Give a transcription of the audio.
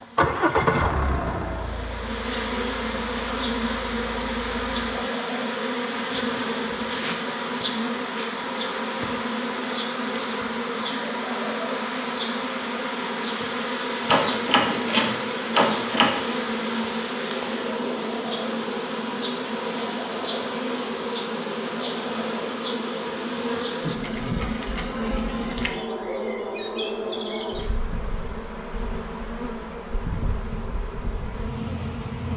(no speech)